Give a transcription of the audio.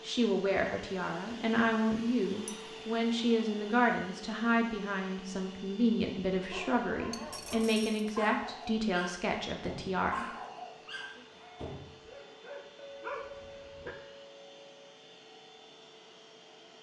She will wear her tiara, and I want you, when she is in the gardens, to hide behind some convenient bit of shrubbery and make an exact, detailed sketch of the tiara.